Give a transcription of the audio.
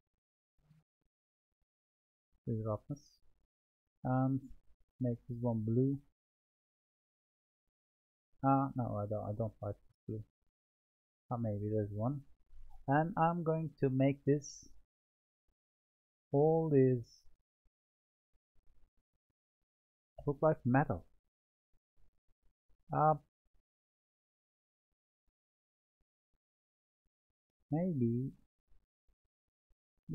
with roughness, and make this one blue. No, I don't like this blue. Maybe there's one. And I'm going to make this all these look like metal. Maybe